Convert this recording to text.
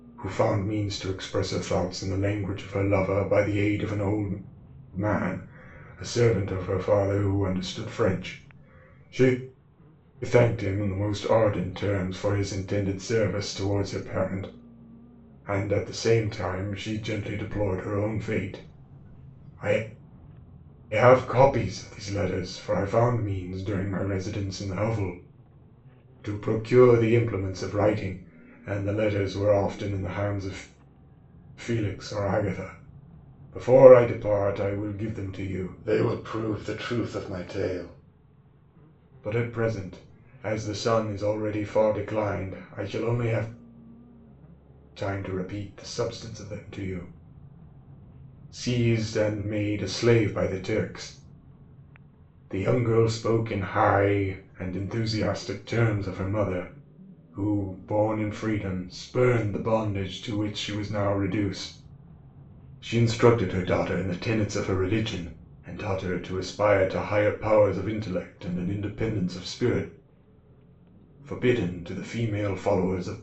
who found means to express her thoughts in the language of her lover by the aid of an old man, a servant of her father who understood French. She thanked him in the most ardent terms for his intended service towards her parent, and at the same time she gently deplored her own fate. I have copies of these letters, for I found means during my residence in the hovel to procure the implements of writing, and the letters were often in the hands of Felix or Agatha. Before I depart, I will give them to you. They will prove the truth of my tale. But at present, as the sun is already far declined, I shall only have time to repeat the substance of them to you. Seized and made a slave by the Turks, the young girl spoke in high and enthusiastic terms of her mother, who, born in freedom, spurned the bondage to which she was now reduced. She instructed her daughter in the tenets of her religion, and taught her to aspire to higher powers of intellect and an independence of spirit, forbidden to the female followers of